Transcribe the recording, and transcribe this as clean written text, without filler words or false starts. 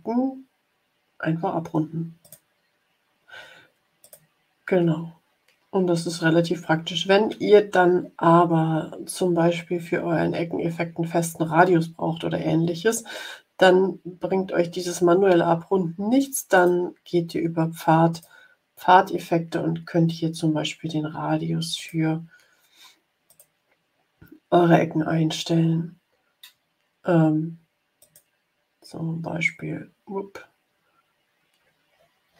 einfach abrunden. Genau. Und das ist relativ praktisch. Wenn ihr dann aber zum Beispiel für euren Eckeneffekt einen festen Radius braucht oder ähnliches, dann bringt euch dieses manuelle Abrunden nichts. Dann geht ihr über Pfadeffekte und könnt hier zum Beispiel den Radius für eure Ecken einstellen. Zum Beispiel